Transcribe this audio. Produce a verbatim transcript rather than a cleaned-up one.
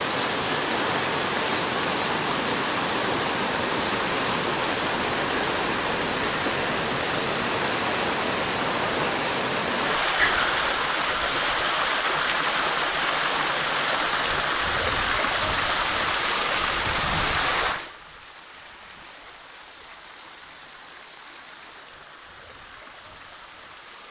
(no speech)